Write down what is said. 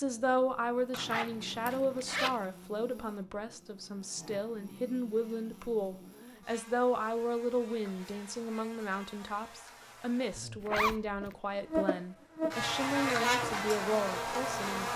as though I were the shining shadow of a star afloat upon the breast of some still and hidden woodland pool, as though I were a little wind dancing among the mountain tops, a mist whirling down a quiet glen, a shimmering light of the aurora pulsing in the